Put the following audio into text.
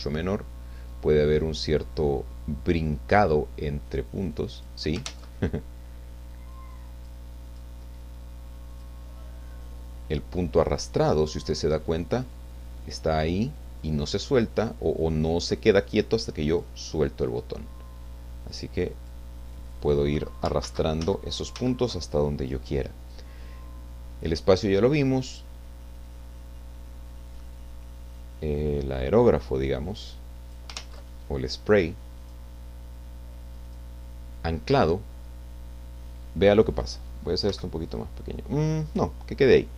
menor, puede haber un cierto brincado entre puntos, ¿sí? El punto arrastrado, si usted se da cuenta, está ahí y no se suelta o no se queda quieto hasta que yo suelto el botón. Así que puedo ir arrastrando esos puntos hasta donde yo quiera. El espacio ya lo vimos. El aerógrafo, digamos, o el spray anclado, vea lo que pasa. Voy a hacer esto un poquito más pequeño. No, que quede ahí.